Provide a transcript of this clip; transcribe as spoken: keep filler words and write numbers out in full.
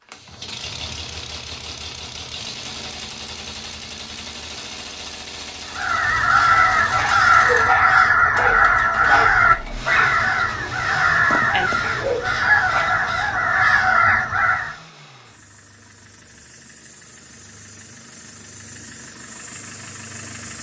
(no speech)